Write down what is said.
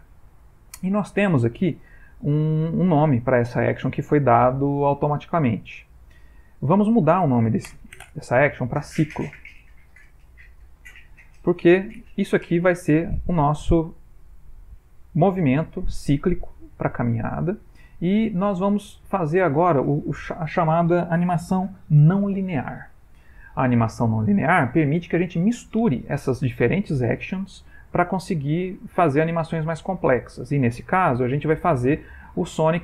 E nós temos aqui um nome para essa action que foi dado automaticamente. Vamos mudar o nome dessa action para ciclo, porque isso aqui vai ser o nosso movimento cíclico para a caminhada, e nós vamos fazer agora a chamada animação não linear. A animação não linear permite que a gente misture essas diferentes actions para conseguir fazer animações mais complexas, e nesse caso a gente vai fazer o Sonic